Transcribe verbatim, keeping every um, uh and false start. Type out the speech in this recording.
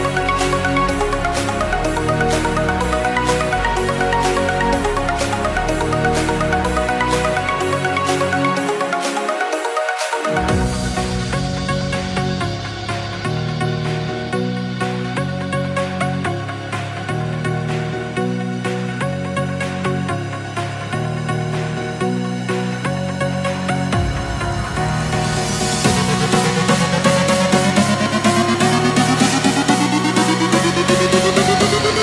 (no speech)